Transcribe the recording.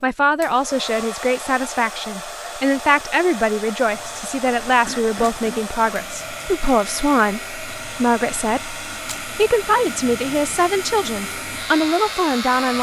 My father also showed his great satisfaction, and in fact everybody rejoiced to see that at last we were both making progress. "The poor Swan," Margaret said. "He confided to me that he has 7 children on a little farm down on